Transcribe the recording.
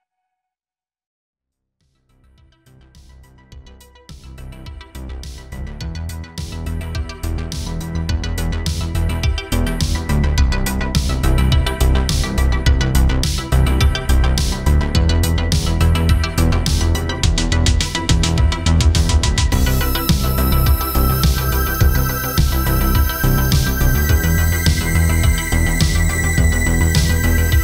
(no speech)